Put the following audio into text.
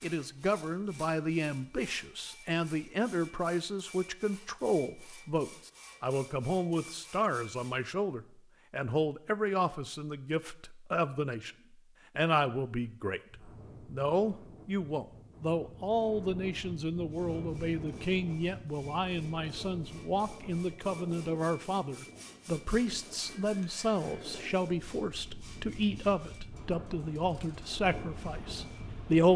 It is governed by the ambitious and the enterprises which control votes. I will come home with stars on my shoulder and hold every office in the gift of the nation. And I will be great. No, you won't. Though all the nations in the world obey the king, yet will I and my sons walk in the covenant of our father. The priests themselves shall be forced to eat of it, up to the altar to sacrifice. The